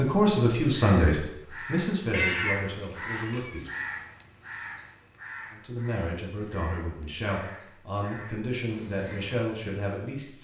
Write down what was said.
In the course of a few Sundays, Mrs. Vesey's brought herself to overlook these to the marriage of her daughter with Michel, on condition that Michel should have at least